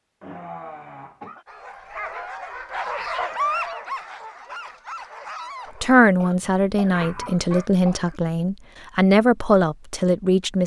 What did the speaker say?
Turn one Saturday night into Little Hintock Lane and never pull up till it reached